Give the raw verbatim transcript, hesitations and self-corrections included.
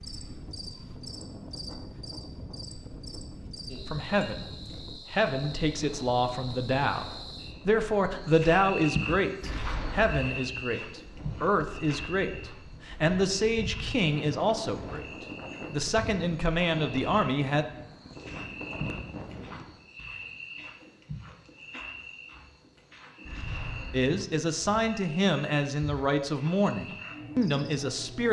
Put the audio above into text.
From heaven. Heaven takes its law from the Tao. Therefore, the Tao is great, heaven is great, earth is great, and the sage king is also great. The second in command of the army had... is, is assigned to him as in the rites of mourning. The kingdom is a spirit